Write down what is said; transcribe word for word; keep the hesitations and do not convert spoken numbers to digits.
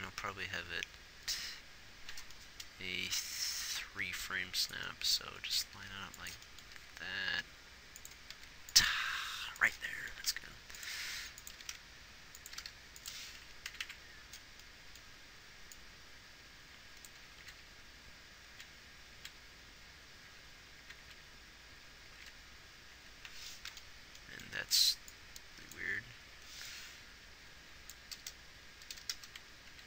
I'll probably have it a three frame snap, so just line it up like that. Right there, that's good. And that's weird.